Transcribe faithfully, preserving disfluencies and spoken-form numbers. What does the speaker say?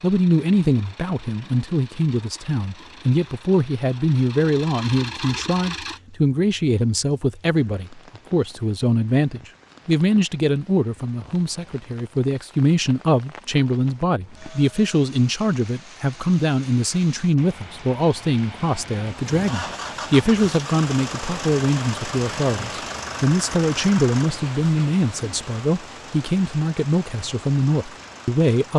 Nobody knew anything about him until he came to this town, and yet before he had been here very long, he had contrived to ingratiate himself with everybody, of course to his own advantage. We have managed to get an order from the Home Secretary for the exhumation of Chamberlain's body. The officials in charge of it have come down in the same train with us. We're all staying across there at the Dragon. The officials have gone to make the proper arrangements with your authorities. Then this fellow Chamberlain must have been the man, said Spargo. He came to Market Milcaster from the north, the way up